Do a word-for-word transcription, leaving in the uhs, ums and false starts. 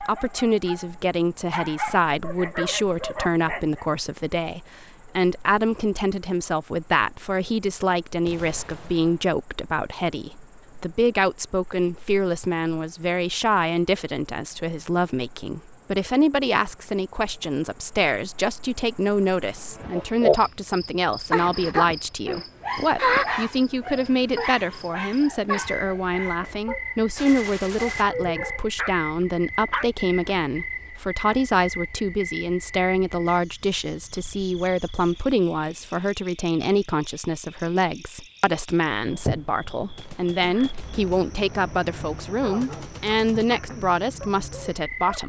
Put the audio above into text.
Opportunities of getting to Hetty's side would be sure to turn up in the course of the day, and Adam contented himself with that, for he disliked any risk of being joked about Hetty. The big, outspoken, fearless man was very shy and diffident as to his love-making. But if anybody asks any questions upstairs, just you take no notice, and turn the talk to something else, and I'll be obliged to you. What? You think you could have made it better for him? Said Mister Irwine, laughing. No sooner were the little fat legs pushed down than up they came again, for Totty's eyes were too busy in staring at the large dishes to see where the plum pudding was for her to retain any consciousness of her legs. Modest man, said Bartle. And then he won't take up other folks' room, and the next broadest must sit at bottom.